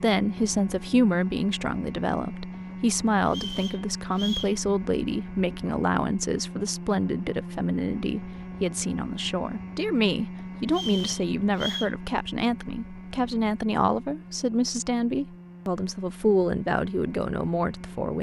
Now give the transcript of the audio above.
Then, his sense of humor being strongly developed, he smiled to think of this commonplace old lady making allowances for the splendid bit of femininity he had seen on the shore. "Dear me, you don't mean to say you've never heard of Captain Anthony?" "Captain Anthony Oliver?" said Mrs. Danby. He called himself a fool and vowed he would go no more to the Four Winds.